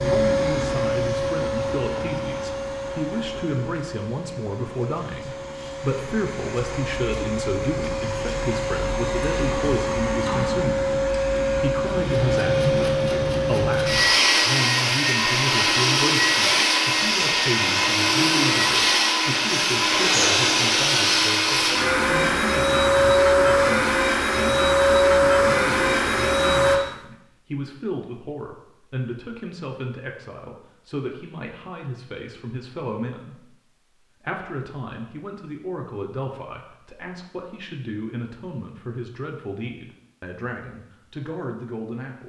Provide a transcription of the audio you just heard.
On the inside, his friend Philoctetes, he wished to embrace him once more before dying, but fearful lest he should, in so doing, infect his friend with the deadly poison he was consuming. He cried in his agony, "Alas, I am not even permitted to embrace you, if you left Hades and the really life, if you should Pluto has confided to their He was filled with horror, and betook himself into exile, so that he might hide his face from his fellow men. After a time, he went to the oracle at Delphi to ask what he should do in atonement for his dreadful deed. A dragon, to guard the golden apple.